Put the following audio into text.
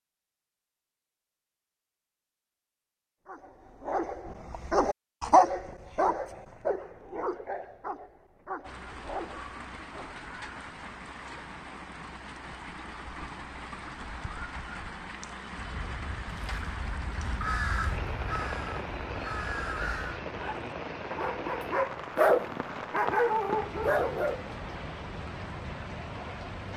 (no speech)